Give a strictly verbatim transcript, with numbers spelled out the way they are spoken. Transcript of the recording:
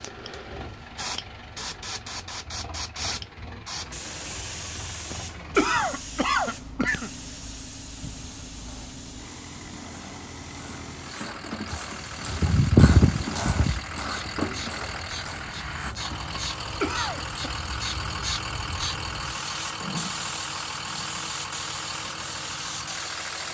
(no speech)